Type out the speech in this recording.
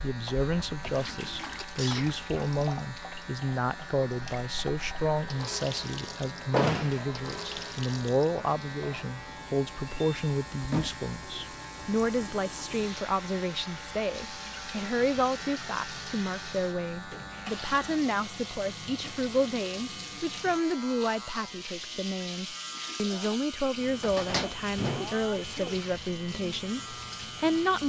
The observance of justice, though useful among them, is not guarded by so strong a necessity as among individuals, and the moral obligation holds proportion with the usefulness. Nor does life stream for observation stay. It hurries all too fast to mark their way. The paten now supports each frugal dame, which from the blue-eyed Patty takes the name. He was only 12 years old at the time of the earliest of these representations, and not